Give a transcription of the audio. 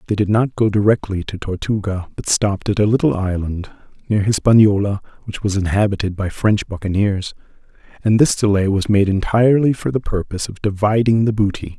They did not go directly to Tortuga, but stopped at a little island near Hispaniola, which was inhabited by French buccaneers, and this delay was made entirely for the purpose of dividing the booty